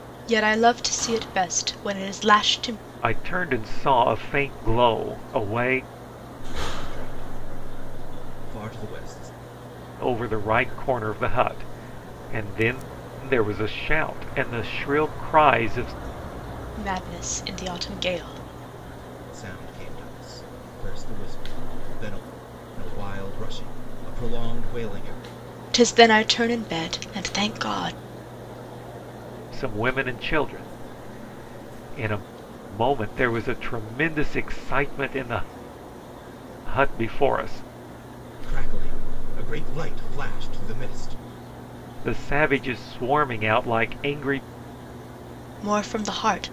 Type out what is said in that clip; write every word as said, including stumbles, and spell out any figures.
Yet I love to see it best when it is lashed to... I turned and saw a faint glow away... far to the west. Over the right corner of the hut. And then there was a shout and the shrill cries of... madness in the autumn gale. Sound came to us. First the whisper, then a, a wild rushing, a prolonged wailing. 'Tis then I turn in bed and thank God. Some women and children. In a moment there was a tremendous excitement in the hut before us. Crackling, a great light flashed through the mist. The savages swarming out like angry... More from the heart